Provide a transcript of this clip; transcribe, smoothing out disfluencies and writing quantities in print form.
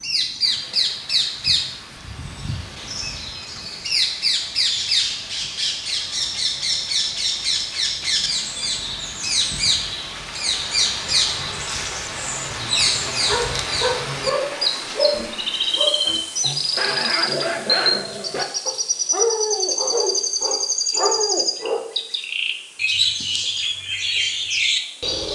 (no speech)